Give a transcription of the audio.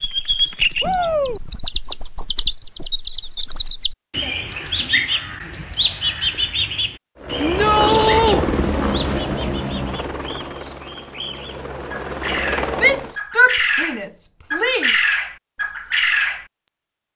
Mr. Penis, please!